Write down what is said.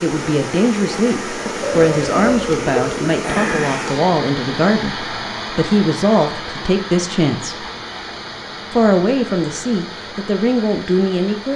It would be a dangerous leap, for as his arms were bound he might topple off the wall into the garden, but he resolved to take this chance. Far away from the sea, that the ring won't do me any good.